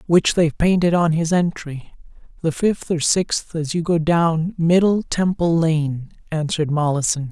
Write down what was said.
which they've painted on his entry. "The 5th or 6th as you go down Middle Temple Lane," answered Mollison.